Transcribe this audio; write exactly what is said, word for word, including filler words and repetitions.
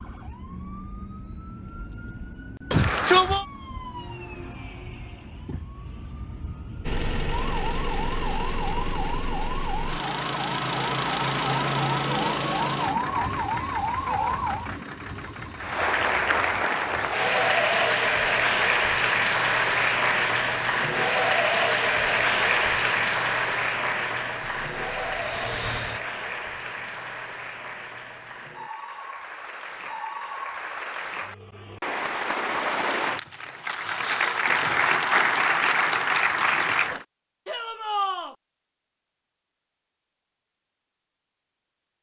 Come on!